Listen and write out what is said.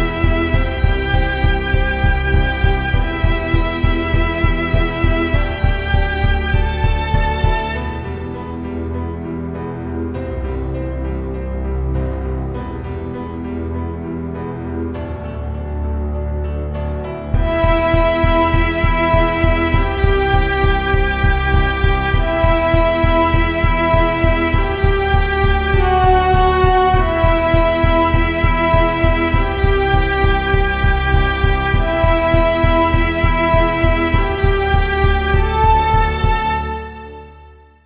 (no speech)